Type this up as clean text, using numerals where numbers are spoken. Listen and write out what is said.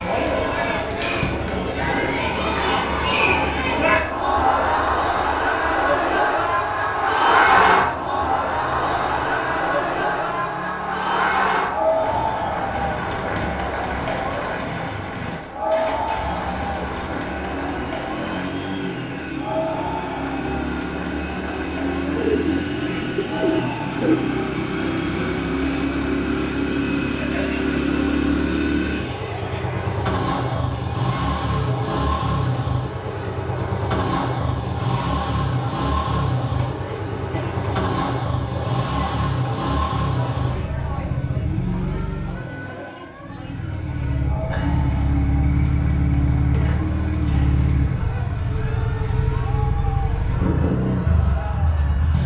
(no speech)